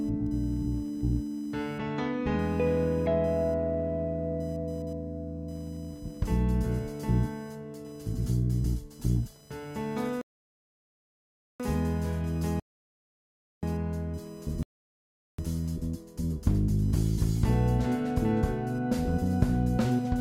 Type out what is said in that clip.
(no speech)